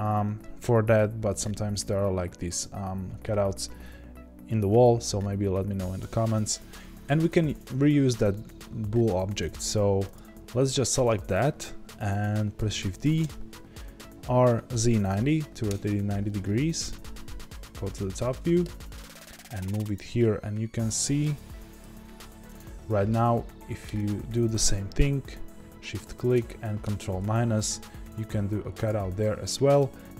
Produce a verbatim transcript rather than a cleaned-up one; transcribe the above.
um, for that, but sometimes there are like these um, cutouts in the wall, so maybe let me know in the comments. And we can reuse that bool object, so let's just select that and press Shift D, R Z ninety to rotate it ninety degrees, go to the top view and move it here, and you can see right now if you do the same thing, Shift click and Control minus, you can do a cutout there as well,